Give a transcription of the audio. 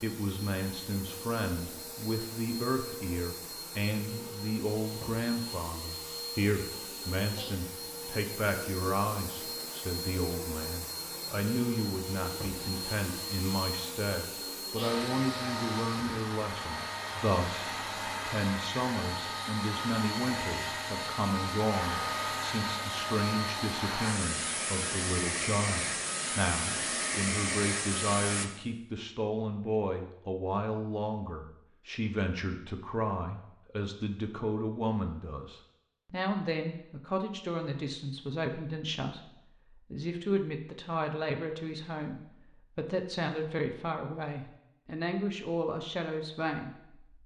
It was Manston's friend with the Earth Ear and the old grandfather. "Here, Manston, take back your eyes," said the old man. "I knew you would not be content in my stead, but I wanted you to learn your lesson." Thus, 10 summers and as many winters have come and gone since the strange disappearance of the little child. Now, in her great desire to keep the stolen boy a while longer, she ventured to cry, as the Dakota woman does. Now and then, a cottage door in the distance was opened and shut, as if to admit the tired labourer to his home, but that sounded very far away. "An anguish all our shadows vain."